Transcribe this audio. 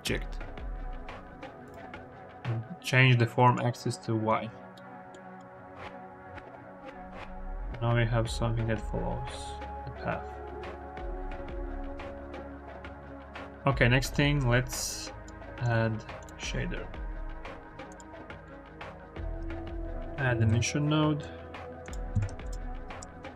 Checked. Change the form axis to Y. Now we have something that follows the path. Okay, next thing, let's add shader. Add the mission node.